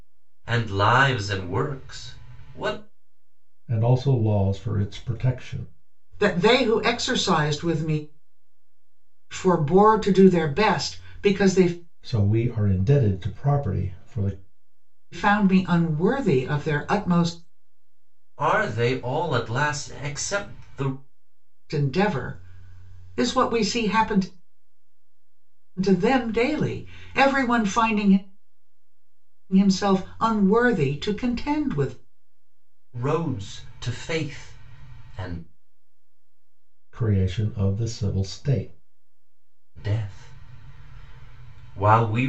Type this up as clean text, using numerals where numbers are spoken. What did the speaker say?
And lives and works, what? And also laws for its protection. That they who exercised with me forbore to do their best because they... So we are indebted to property for the... found me unworthy of their utmost... Are they all at last except the... endeavor? Is what we see happen to them daily, everyone finding himself unworthy to contend with roads to faith and creation of the civil state, death, while we